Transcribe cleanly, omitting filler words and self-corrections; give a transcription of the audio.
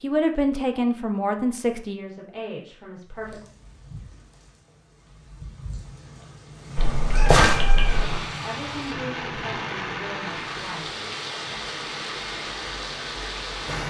He would have been taken for more than 60 years of age from his perfect... Everything he was protecting during his life.